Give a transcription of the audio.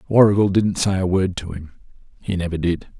Warrigal didn't say a word to him. He never did.